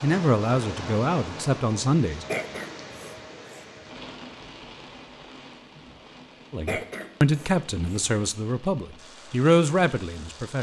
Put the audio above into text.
He never allows her to go out except on Sundays. Appointed captain in the service of the Republic. He rose rapidly in his profession.